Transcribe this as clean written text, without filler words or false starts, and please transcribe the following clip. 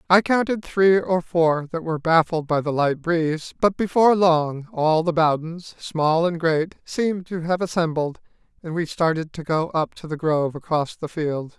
I counted 3 or 4 that were baffled by the light breeze, but before long all the Bowdens, small and great, seemed to have assembled, and we started to go up to the grove across the field.